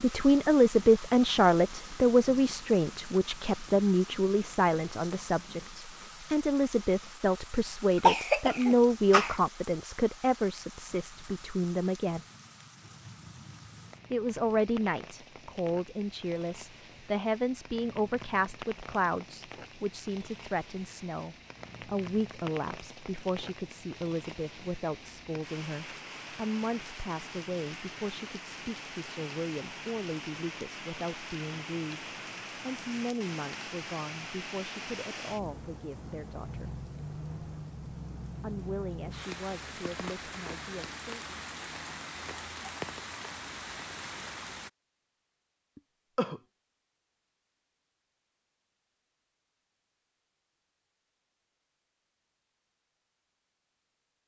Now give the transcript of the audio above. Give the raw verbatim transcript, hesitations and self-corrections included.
Between Elizabeth and Charlotte there was a restraint which kept them mutually silent on the subject, and Elizabeth felt persuaded that no real confidence could ever subsist between them again. It was already night, cold and cheerless, the heavens being overcast with clouds, which seemed to threaten snow. A week elapsed before she could see Elizabeth without scolding her. A month passed away before she could speak to Sir William or Lady Lucas without being rude, and many months were gone before she could at all forgive their daughter. Unwilling as she was to admit an idea so